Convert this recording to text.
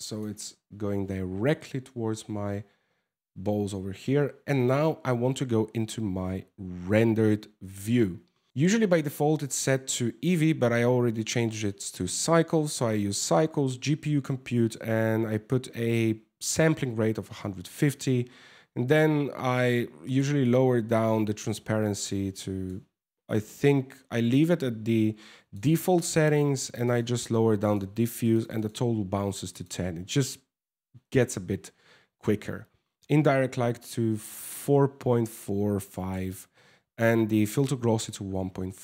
So it's going directly towards my balls over here. And now I want to go into my rendered view. Usually by default it's set to Eevee, but I already changed it to cycles. So I use cycles, GPU compute, and I put a sampling rate of 150. And then I usually lower down the transparency to, I think I leave it at the default settings, and I just lower down the diffuse, and the total bounces to 10. It just gets a bit quicker. Indirect light to 4.45 and the filter glossy to 1.5.